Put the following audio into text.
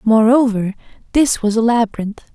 Moreover, this was a labyrinth.